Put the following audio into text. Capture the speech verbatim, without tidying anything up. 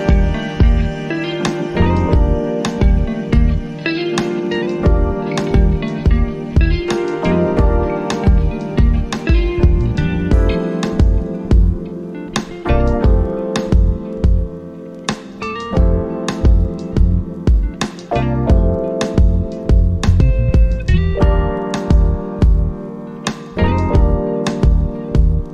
(no speech)